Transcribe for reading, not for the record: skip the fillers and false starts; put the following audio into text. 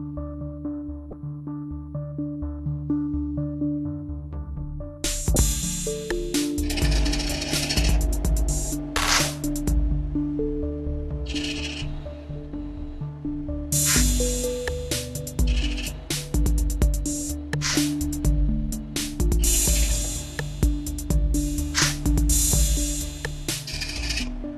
(no speech)